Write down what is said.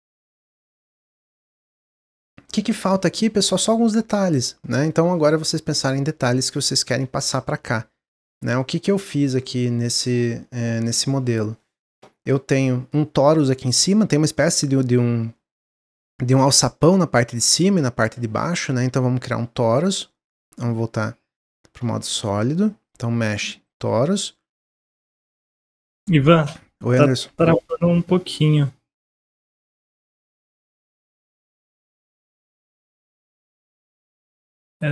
O que falta aqui, pessoal? Só alguns detalhes, né? Então agora vocês pensarem em detalhes que vocês querem passar para cá, né? O que eu fiz aqui nesse modelo? Eu tenho um torus aqui em cima, tem uma espécie de um alçapão na parte de cima e na parte de baixo, né? Então vamos criar um torus. Vamos voltar para o modo sólido. Então mesh torus. Ivan, oi, Anderson. Tá travando um pouquinho.